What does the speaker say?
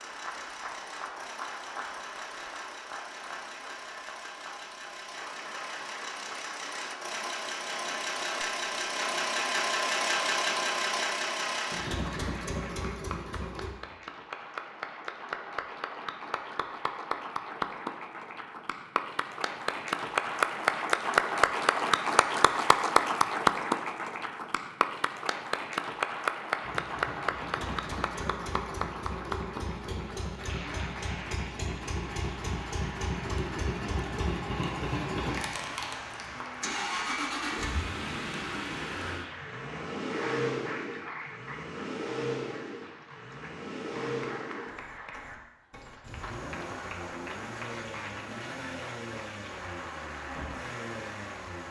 (no speech)